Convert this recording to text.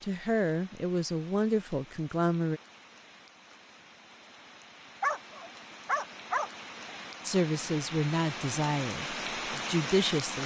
To her, it was a wonderful conglomerate services were not desired, judiciously